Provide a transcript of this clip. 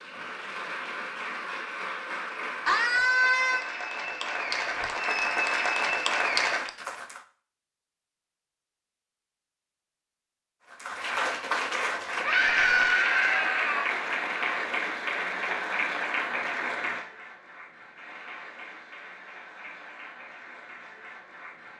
(no speech)